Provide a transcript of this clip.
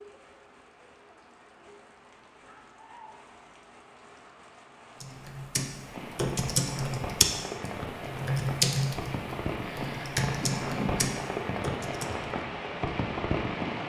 (no speech)